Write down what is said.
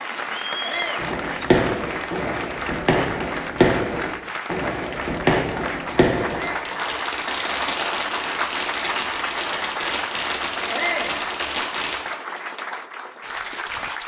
(no speech)